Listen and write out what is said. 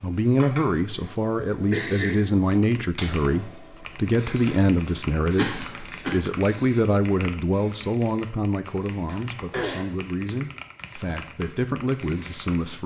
Now, being in a hurry, so far at least as it is in my nature to hurry, to get to the end of this narrative, is it likely that I would have dwelled so long upon my coat of arms, but for some good reason? The fact that different liquids assume a